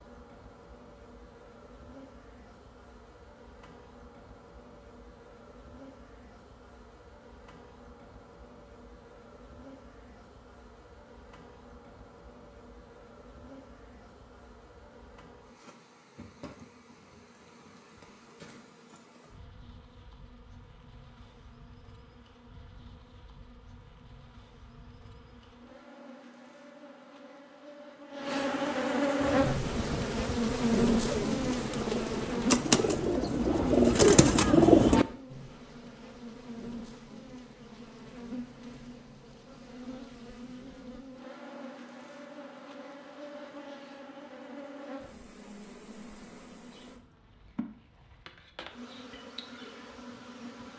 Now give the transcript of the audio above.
(no speech)